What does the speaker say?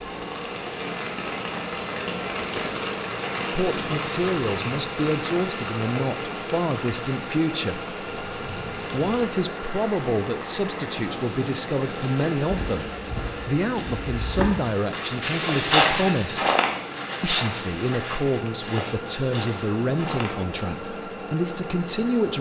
Port materials must be exhausted in the not far distant future. While it is probable that substitutes will be discovered for many of them, the outlook in some directions has little promise. Efficiency in accordance with the terms of the renting contract, and is to continue its